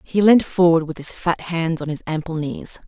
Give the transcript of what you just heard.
He leant forward with his fat hands on his ample knees.